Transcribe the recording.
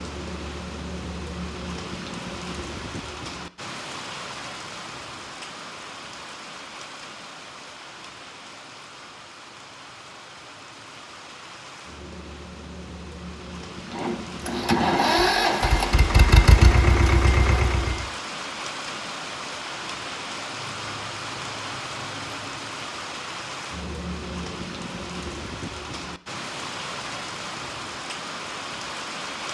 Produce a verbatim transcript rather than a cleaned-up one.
(no speech)